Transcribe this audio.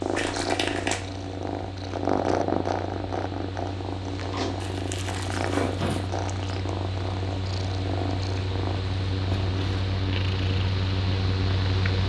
(no speech)